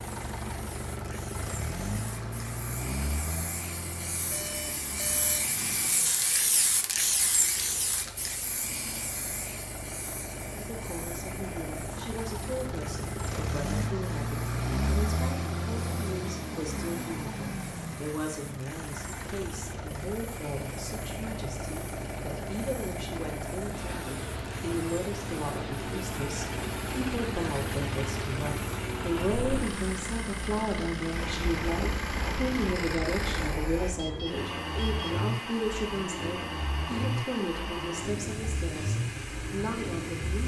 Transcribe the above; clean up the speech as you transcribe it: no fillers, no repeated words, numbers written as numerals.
She was a tall person, but whatever happened, and in spite of all the years, was still beautiful. There was in Mary's face and whole form such majesty that even when she went through traffic, and you noticed a lot of visitors, people bowed their heads to her. The world even sent a flower down there she would like, pointing in the direction of the riverside village, and off Peter Chopin's head, even thrown it from the steps of the stairs. Not one but